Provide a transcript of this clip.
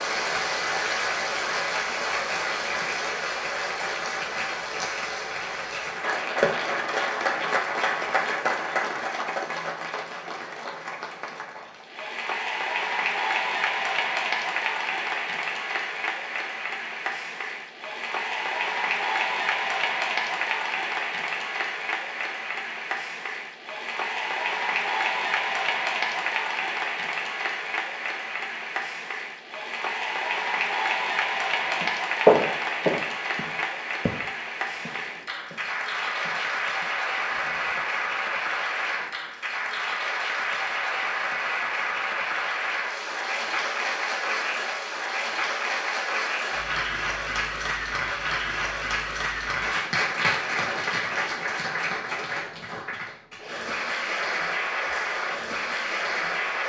(no speech)